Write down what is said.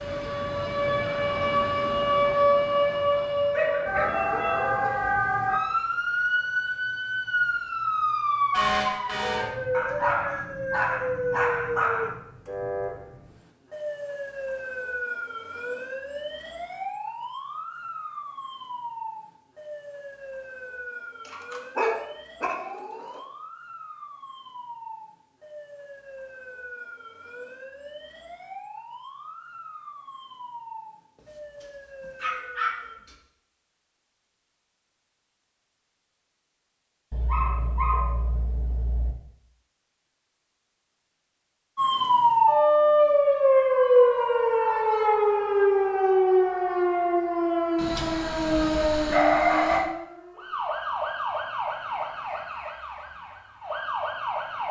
(no speech)